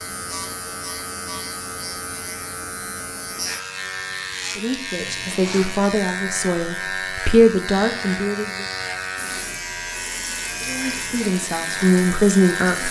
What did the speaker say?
Beneath which, as they grew farther out of the soil, appeared the dark and bearded freed themselves from the imprisoning earth.